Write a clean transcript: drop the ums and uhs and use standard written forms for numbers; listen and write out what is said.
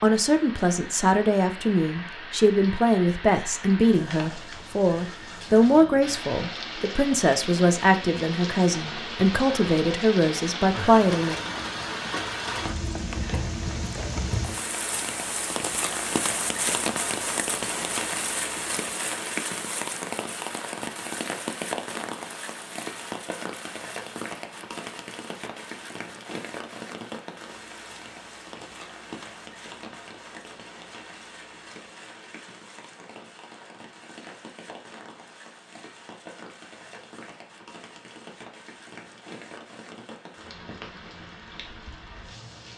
On a certain pleasant Saturday afternoon she had been playing with Bess and beating her, for, though more graceful, the princess was less active than her cousin, and cultivated her roses by quieting them.